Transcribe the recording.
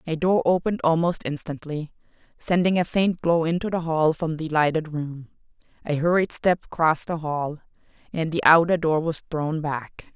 A door opened almost instantly, sending a faint glow into the hall from the lighted room. A hurried step crossed the hall, and the outer door was thrown back.